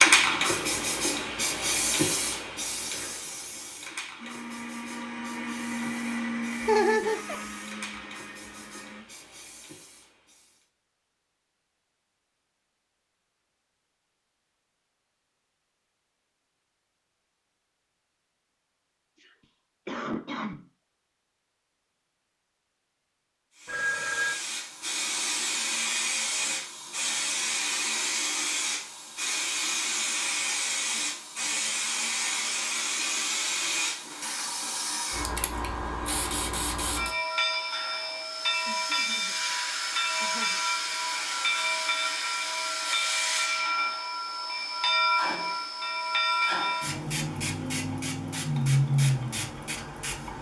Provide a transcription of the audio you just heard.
(no speech)